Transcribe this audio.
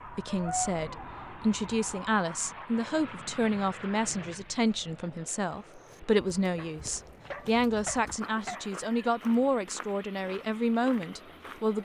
the king said, introducing Alice in the hope of turning off the messenger's attention from himself. But it was no use. The Anglo-Saxon attitudes only got more extraordinary every moment, while the